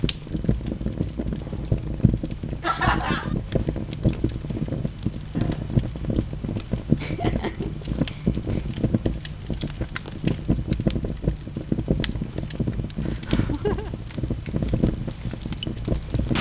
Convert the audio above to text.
(no speech)